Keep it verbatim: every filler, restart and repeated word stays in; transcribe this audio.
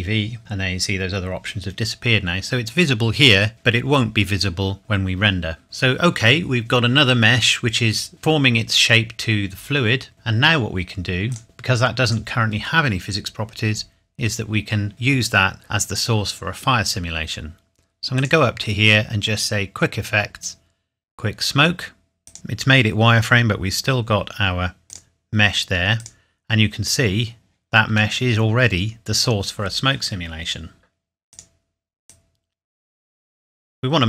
V, and there you see those other options have disappeared now. So it's visible here, but it won't be visible when we render. So okay, we've got another mesh which is forming its shape to the fluid, and now what we can do, because that doesn't currently have any physics properties, is that we can use that as the source for a fire simulation. So I'm going to go up to here and just say quick effects, quick smoke. It's made it wireframe, but we've still got our mesh there, and you can see that mesh is already the source for a smoke simulation. We want to